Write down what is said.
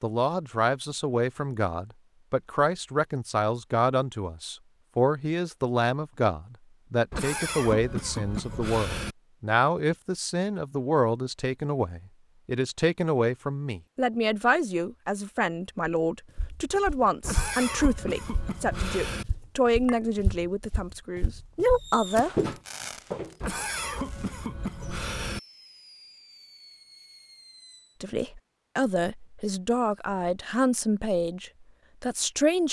The law drives us away from God, but Christ reconciles God unto us. For he is the Lamb of God, that taketh away the sins of the world. Now if the sin of the world is taken away, it is taken away from me. Let me advise you, as a friend, my lord, to tell at once, and truthfully, said the Duke, toying negligently with the thumbscrews. No other? Other, his dark-eyed, handsome page, that strange